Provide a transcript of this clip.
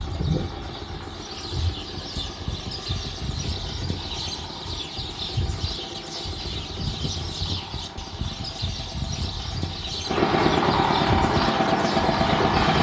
(no speech)